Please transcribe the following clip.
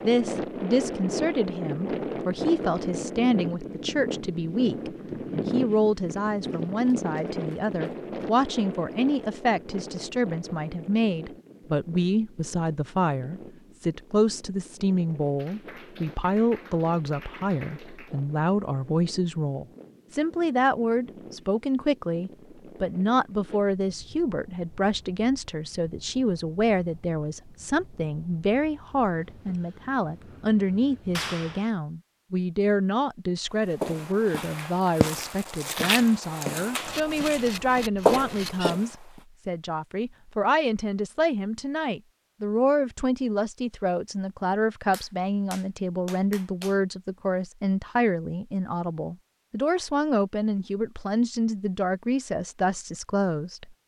This disconcerted him, for he felt his standing with the church to be weak, and he rolled his eyes from one side to the other, watching for any effect his disturbance might have made. But we, beside the fire, sit close to the steaming bowl, we pile the logs up higher, and loud our voices roll. Simply that word, spoken quickly, but not before this Hubert had brushed against her so that she was aware that there was something very hard and metallic underneath his grey gown. We dare not discredit the word of thy respected grandsire. Show me where this dragon of Wantley comes, said Joffrey, for I intend to slay him tonight. The roar of 20 lusty throats and the clatter of cups banging on the table rendered the words of the chorus entirely inaudible. The door swung open, and Hubert plunged into the dark recess thus disclosed.